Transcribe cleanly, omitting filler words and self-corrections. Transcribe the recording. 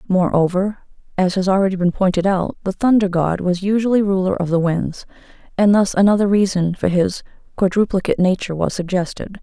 Moreover, as has already been pointed out, the thunder god was usually ruler of the winds, and thus another reason for his quadruplicate nature was suggested.